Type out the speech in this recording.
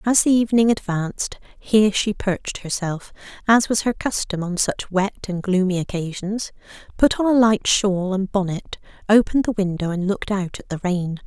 As the evening advanced, here she perched herself, as was her custom on such wet and gloomy occasions, put on a light shawl and bonnet, opened the window and looked out at the rain.